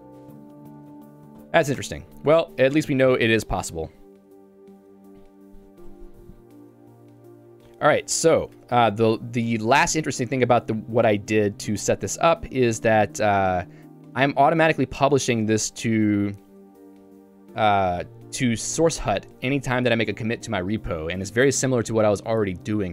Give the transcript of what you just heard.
That's interesting. Well, at least we know it is possible. All right, so the last interesting thing about what I did to set this up is that I'm automatically publishing this to SourceHut anytime that I make a commit to my repo, and it's very similar to what I was already doing